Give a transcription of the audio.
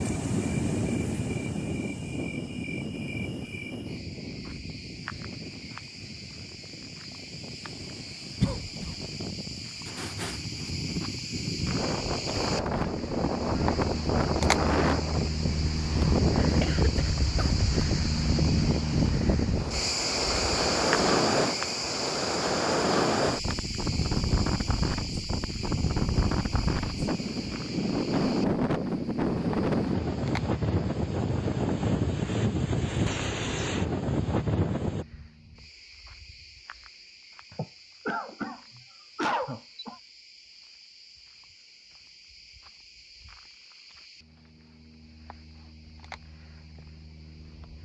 (no speech)